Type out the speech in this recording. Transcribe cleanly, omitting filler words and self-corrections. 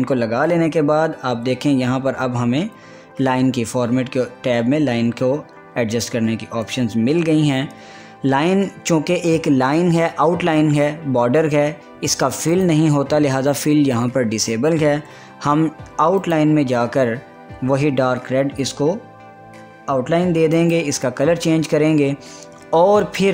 इनको लगा लेने के बाद आप देखें यहाँ पर अब हमें लाइन की फॉर्मेट के टैब में लाइन को एडजस्ट करने की ऑप्शंस मिल गई हैं। लाइन चूँकि एक लाइन है, आउटलाइन है, बॉर्डर है, इसका फिल नहीं होता, लिहाजा फिल यहाँ पर डिसेबल है। हम आउटलाइन में जाकर वही डार्क रेड इसको आउटलाइन दे देंगे, इसका कलर चेंज करेंगे और फिर